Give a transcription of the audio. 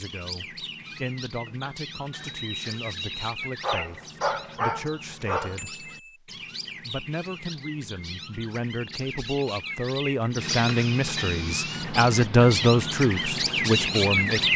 ago, in the dogmatic constitution of the Catholic faith, the Church stated, "But never can reason be rendered capable of thoroughly understanding mysteries as it does those truths which form its